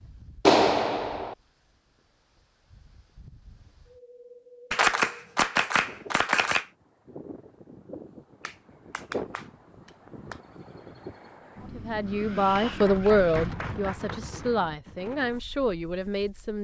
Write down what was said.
I've had you buy for the world. You are such a sly thing. I'm sure you would have made some